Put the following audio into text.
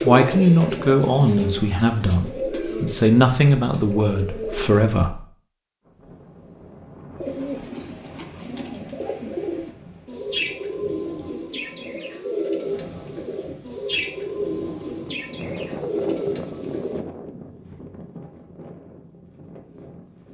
Why can we not go on as we have done, and say nothing about the word forever?